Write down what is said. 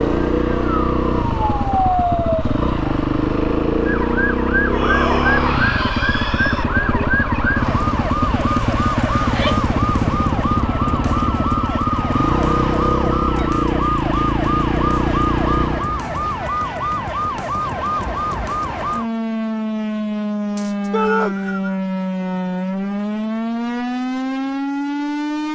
(no speech)